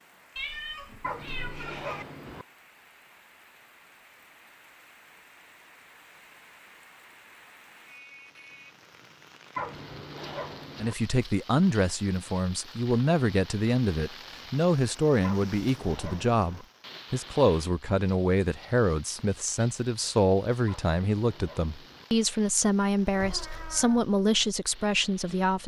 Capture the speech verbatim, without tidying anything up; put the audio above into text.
And if you take the undress uniforms, you will never get to the end of it. No historian would be equal to the job. His clothes were cut in a way that harrowed Smith's sensitive soul every time he looked at them. These from the semi-embarrassed, somewhat malicious expressions of the officer.